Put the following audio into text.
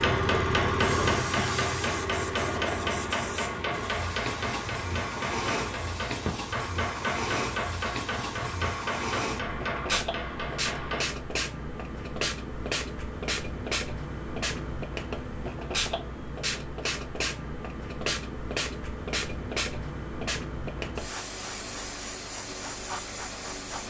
(no speech)